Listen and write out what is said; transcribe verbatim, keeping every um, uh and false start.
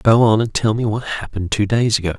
Go on and tell me what happened two days ago.